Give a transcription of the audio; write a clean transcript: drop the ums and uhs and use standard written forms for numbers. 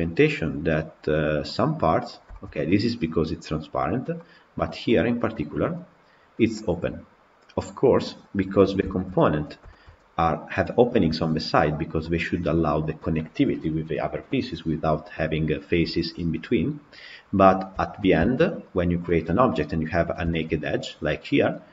documentation that some parts, okay, this is because it's transparent, but here in particular it's open. Of course, because the component have openings on the side, because they should allow the connectivity with the other pieces without having faces in between. But at the end, when you create an object and you have a naked edge, like here,